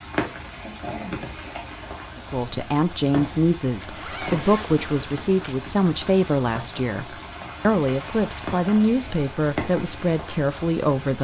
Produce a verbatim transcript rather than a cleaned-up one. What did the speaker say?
To Aunt Jane's Nieces, the book which was received with so much favor last year, early eclipsed by the newspaper that was spread carefully over them.